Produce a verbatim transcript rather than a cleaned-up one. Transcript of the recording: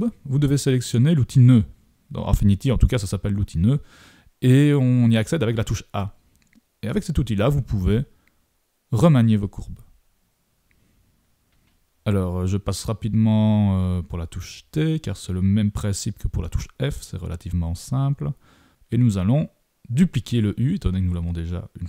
vous devez sélectionner l'outil nœud. Dans Affinity, en tout cas, ça s'appelle l'outil nœud, et on y accède avec la touche A. Et avec cet outil-là, vous pouvez remanier vos courbes. Alors, je passe rapidement pour la touche T, car c'est le même principe que pour la touche F, c'est relativement simple. Et nous allons dupliquer le U, étant donné que nous l'avons déjà une